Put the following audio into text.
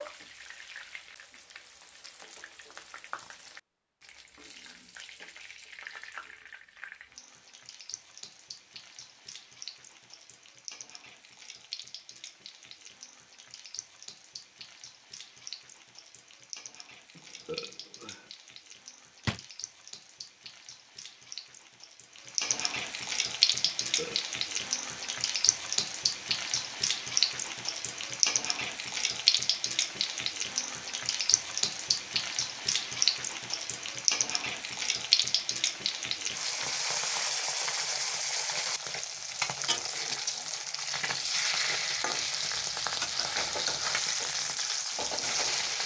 (no speech)